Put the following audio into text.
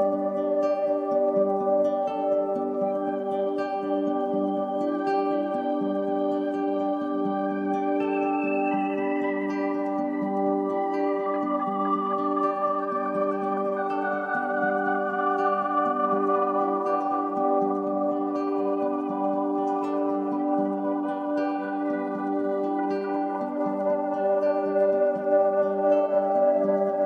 (no speech)